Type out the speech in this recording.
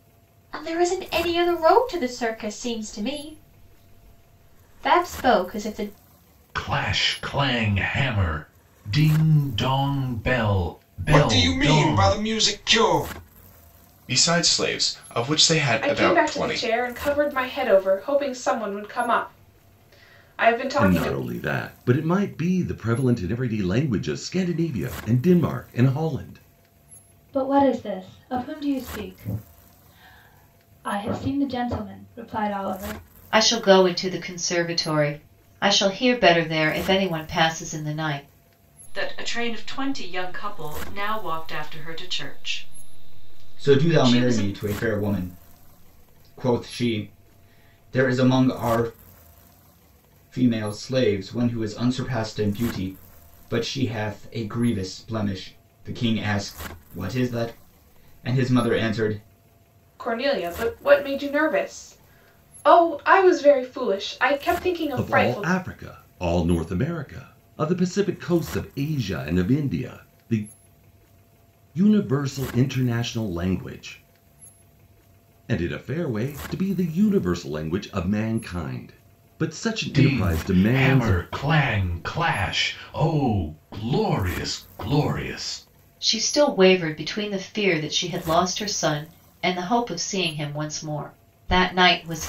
And there isn't any other road to the circus, seems to me. Babs spoke as if the clash, clang, hammer, ding, dong, bell, bell, what do you mean dong by the music cure? Besides slaves, of which they had about 20. I came back to the chair and covered my head over, hoping someone would come up. I have been talking and not only that, but it might be the prevalent and everyday language of Scandinavia and Denmark and Holland. But what is this? Of whom do you speak? I have seen the gentleman, replied Oliver. I shall go into the conservatory. I shall hear better there if anyone passes in the night. That a train of 20 young couple now walked after her to church. So do thou marry me to a fair woman. Quoth she, there is among our female slaves one who is unsurpassed in beauty, but she hath a grievous blemish. The king asked, what is that? And his mother answered, Cornelia, but what made you nervous? Oh, I was very foolish. I kept thinking of frightful... all Africa, all North America, of the Pacific coast of Asia and of India, the universal international language, and in a fair way to be the universal language of mankind. But such an enterprise demands... hammer, clang, clash, oh, glorious, glorious. She still wavered between the fear that she had lost her son and the hope of seeing him once more. That night was